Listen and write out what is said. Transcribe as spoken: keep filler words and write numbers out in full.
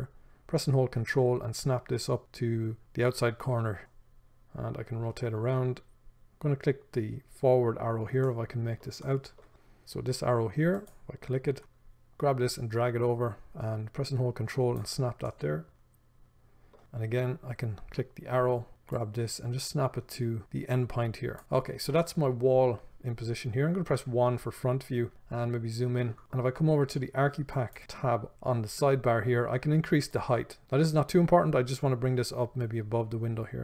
press and hold Control and snap this up to the outside corner, and I can rotate around. I'm going to click the forward arrow here if I can make this out. So this arrow here, if I click it, grab this and drag it over and press and hold Control and snap that there. And again, I can click the arrow, grab this and just snap it to the end point here. Okay, so that's my wall in position here. I'm going to press one for front view and maybe zoom in. And if I come over to the Archipack tab on the sidebar here, I can increase the height. Now this is not too important. I just want to bring this up maybe above the window here.